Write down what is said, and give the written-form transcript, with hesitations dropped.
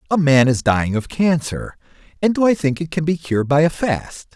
A man is dying of cancer, and do I think it can be cured by a fast?